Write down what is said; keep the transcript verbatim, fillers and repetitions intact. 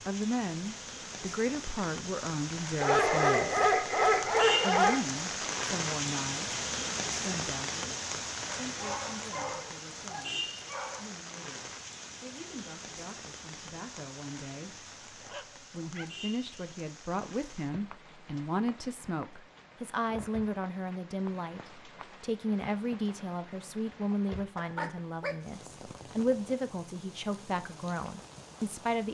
Of the men, the greater part were armed in various ways. Of the women, some wore knives, some daggers, some ate and drank as they were fed. Many ate. They even got the doctor some tobacco one day, when he had finished what he had brought with him and wanted to smoke. His eyes lingered on her in the dim light, taking in every detail of her sweet womanly refinement and loveliness, and with difficulty he choked back a groan. In spite of the